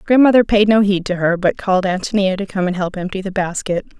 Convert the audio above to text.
Grandmother paid no heed to her, but called Antonia to come and help empty the basket.